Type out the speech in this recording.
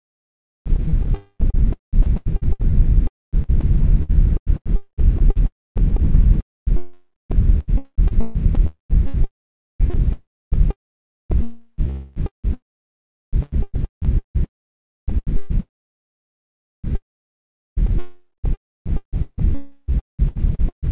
(no speech)